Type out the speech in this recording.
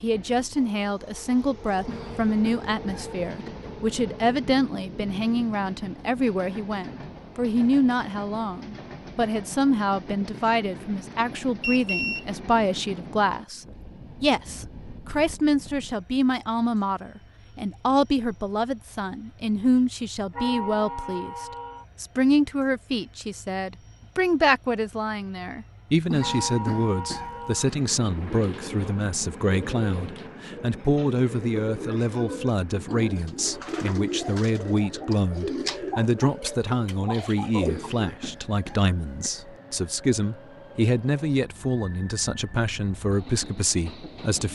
He had just inhaled a single breath from a new atmosphere, which had evidently been hanging round him everywhere he went, for he knew not how long, but had somehow been divided from his actual breathing as by a sheet of glass. Yes, Christminster shall be my alma mater, and I'll be her beloved son, in whom she shall be well pleased. Springing to her feet, she said, "Bring back what is lying there." Even as she said the words, the setting sun broke through the mass of grey cloud, and poured over the earth a level flood of radiance, in which the red wheat glowed, and the drops that hung on every ear flashed like diamonds. Of schism, he had never yet fallen into such a passion for episcopacy as to